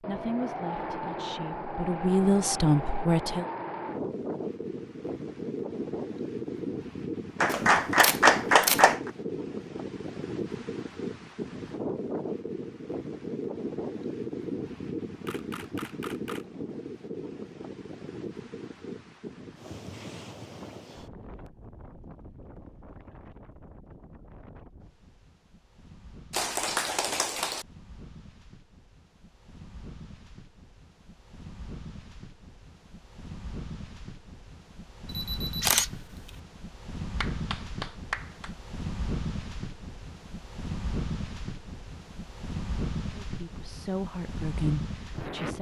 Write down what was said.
Nothing was left to eat sheep but a wee little stump where a till. So heartbroken, she said.